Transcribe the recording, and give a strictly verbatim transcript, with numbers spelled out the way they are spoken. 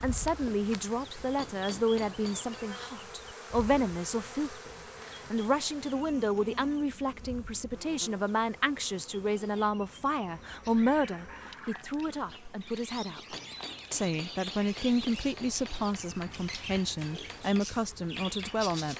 and suddenly he dropped the letter as though it had been something hot or venomous or filthy, and rushing to the window with the unreflecting precipitation of a man anxious to raise an alarm of fire or murder, he threw it up and put his head out. Say that when a king completely surpasses my comprehension, I am accustomed not to dwell on that